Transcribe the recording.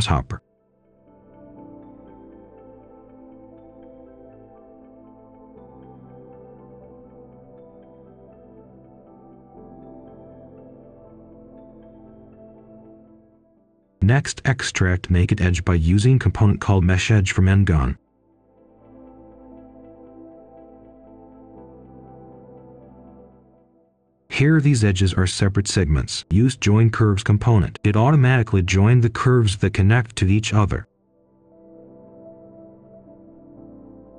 grasshopper. Next, extract naked edge by using component called mesh edge from NGON. Here these edges are separate segments. Use join curves component. It automatically joined the curves that connect to each other.